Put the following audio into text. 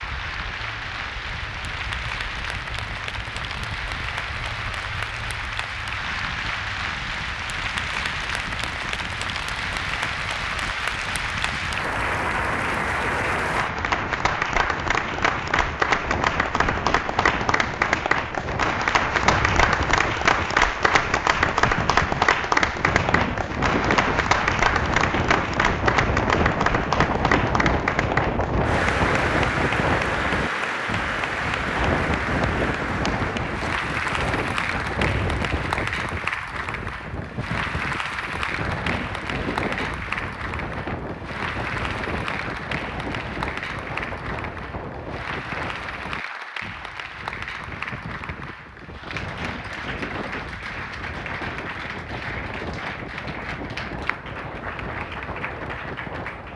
(no speech)